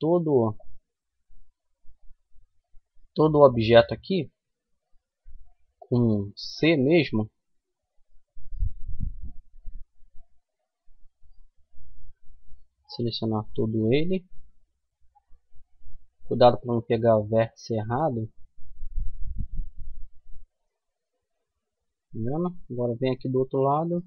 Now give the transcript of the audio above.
todo o objeto aqui com C mesmo. Selecionar todo ele. Cuidado para não pegar o vértice errado. Tá vendo? Agora vem aqui do outro lado.